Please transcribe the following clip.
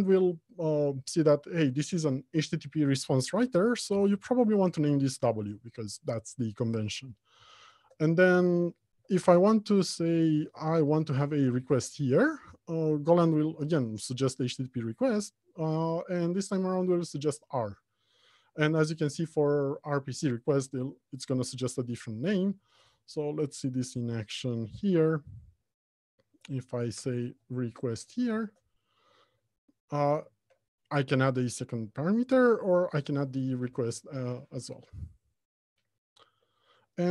we'll see that, hey, this is an HTTP response writer, so you probably want to name this W because that's the convention. And then if I want to say I want to have a request here, Golang will, again, suggest HTTP request. And this time around, we'll suggest R. And as you can see for RPC request, it's going to suggest a different name. So let's see this in action here. If I say request here, I can add a second parameter, or I can add the request as well.